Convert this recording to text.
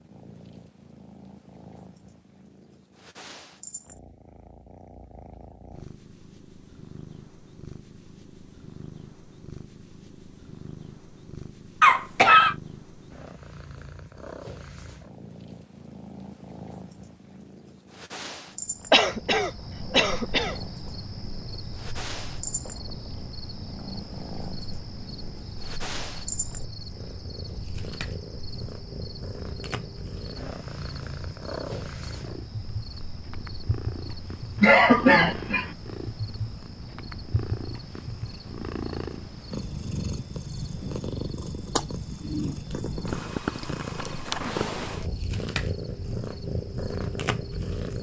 (no speech)